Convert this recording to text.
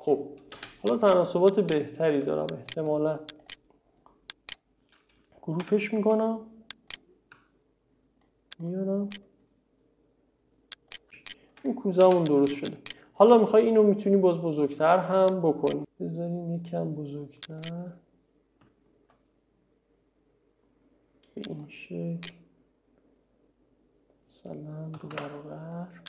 خب حالا تناسبات بهتری دارم، احتمالا گروپش میکنم، میارم این کوزمون درست شده. حالا میخوای اینو میتونی باز بزرگتر هم بکنی، بذاریم یکم بزرگتر به این شکل، مثلا 2 برابر.